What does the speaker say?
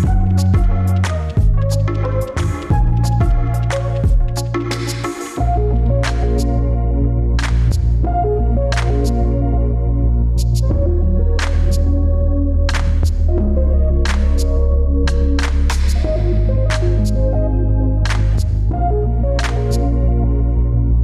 (no speech)